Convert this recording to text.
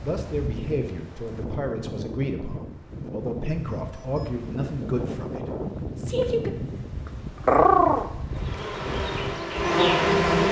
Thus their behavior toward the pirates was agreed upon, although Pencroft augured nothing good from it. See if you can...